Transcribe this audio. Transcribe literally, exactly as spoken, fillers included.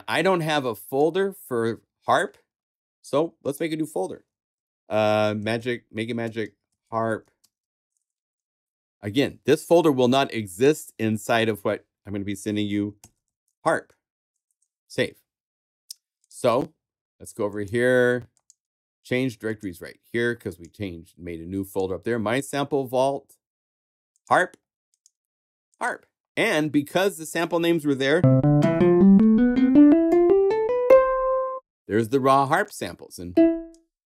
I don't have a folder for harp, so let's make a new folder. Uh, magic, Mega Magic harp. Again, this folder will not exist inside of what I'm going to be sending you. Harp. Save. So let's go over here. Change directories right here because we changed, made a new folder up there. My sample vault. Harp. Harp. And because the sample names were there, there's the raw harp samples. And